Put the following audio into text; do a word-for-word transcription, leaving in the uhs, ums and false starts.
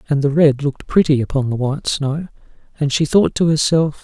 and the red looked pretty upon the white snow, and she thought to herself,